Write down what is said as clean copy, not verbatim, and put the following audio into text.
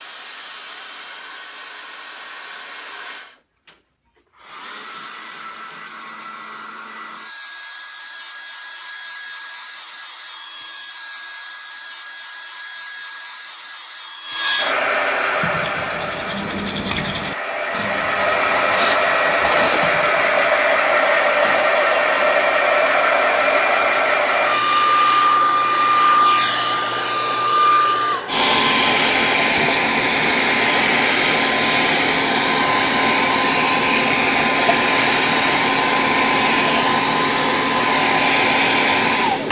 (no speech)